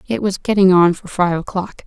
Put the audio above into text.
It was getting on for 5 o'clock.